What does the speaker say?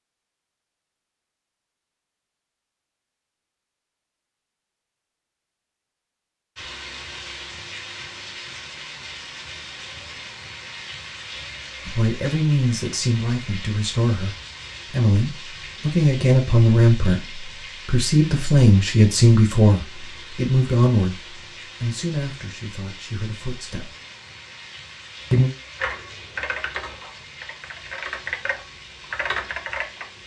Employed every means that seemed likely to restore her. Emily, looking again upon the rampart, perceived the flame she had seen before. It moved onward, and soon after she thought she heard a footstep.